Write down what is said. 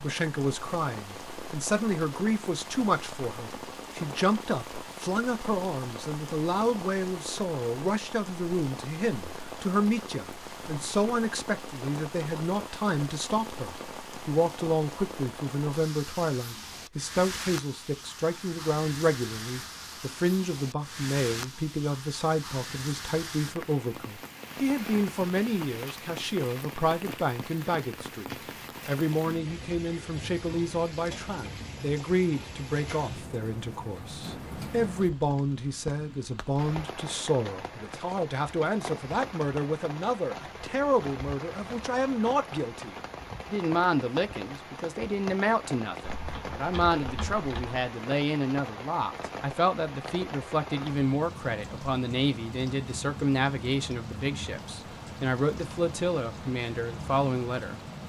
Mashenka was crying, and suddenly her grief was too much for her. She jumped up, flung up her arms, and with a loud wail of sorrow rushed out of the room to him, to her Mitya, and so unexpectedly that they had not time to stop her. He walked along quickly through the November twilight, his stout hazel stick striking the ground regularly, the fringe of the buck mail peeping out of the side pocket of his tight reefer overcoat. He had been for many years cashier of a private bank in Bagot Street. Every morning he came in from Chapelizod by tram. They agreed to break off their intercourse. Every bond, he said, is a bond to sorrow. But it's hard to have to answer for that murder with another, terrible murder of which I am not guilty. I didn't mind the lickings because they didn't amount to nothing. But I minded the trouble we had to lay in another lot. I felt that the feat reflected even more credit upon the Navy than did the circumnavigation of the big ships. And I wrote the flotilla commander the following letter.